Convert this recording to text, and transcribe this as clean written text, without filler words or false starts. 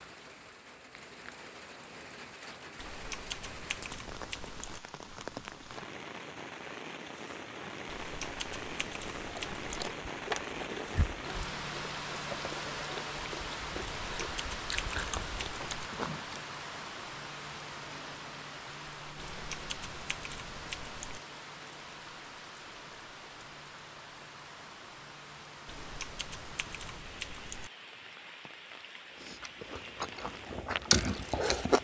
(no speech)